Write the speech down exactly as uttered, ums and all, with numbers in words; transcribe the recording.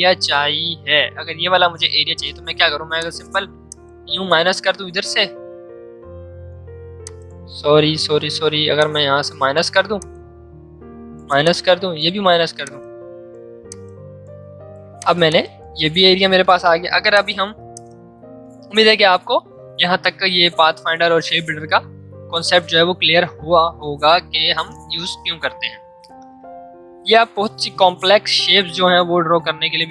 Area चाहिए। अगर ये वाला मुझे एरिया चाहिए तो मैं क्या करूं, मैं अगर सिंपल यूं माइनस कर दूं इधर से, सॉरी सॉरी सॉरी अगर मैं यहाँ से माइनस कर दूं माइनस कर दूं ये भी माइनस कर दूं, अब मैंने ये भी एरिया मेरे पास आ गया। अगर अभी हम, उम्मीद है कि आपको यहाँ तक का ये पाथफाइंडर और शेप बिल्डर का कॉन्सेप्ट जो है वो क्लियर हुआ होगा कि हम यूज़ क्यों करते हैं। ये आप बहुत सी कॉम्प्लेक्स शेप्स जो हैं वो ड्रॉ करने के लिए